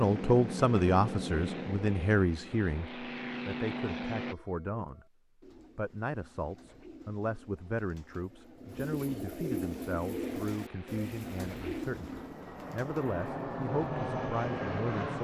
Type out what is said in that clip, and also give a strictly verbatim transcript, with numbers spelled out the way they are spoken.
Colonel told some of the officers within Harry's hearing that they could attack before dawn, but night assaults, unless with veteran troops, generally defeated themselves through confusion and uncertainty. Nevertheless, he hoped to surprise the Northern